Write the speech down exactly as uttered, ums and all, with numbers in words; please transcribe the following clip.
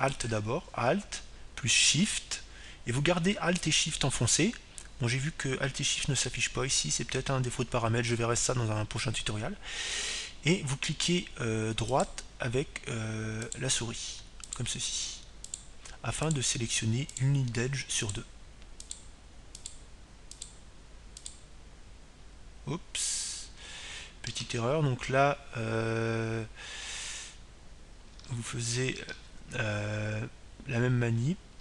Alt d'abord, Alt, plus Shift, et vous gardez Alt et Shift enfoncés. Bon, j'ai vu que Alt et Shift ne s'affiche pas ici, c'est peut-être un défaut de paramètre, je verrai ça dans un prochain tutoriel. Et vous cliquez euh, droite avec euh, la souris, comme ceci, afin de sélectionner une ligne d'edge sur deux. Oups, petite erreur, donc là, euh, vous faisiez euh, la même manip,